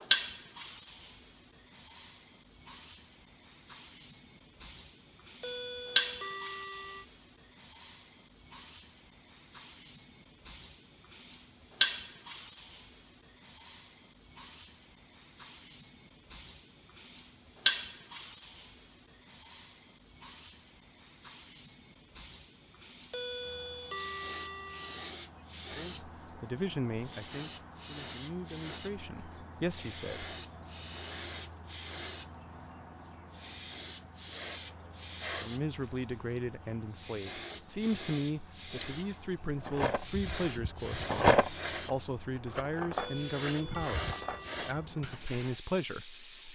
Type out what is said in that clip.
The division may, I think, finish a new demonstration. Yes, he said. Miserably degraded and enslaved. It seems to me that to these three principles, three pleasures correspond, also three desires and governing powers. The absence of pain is pleasure.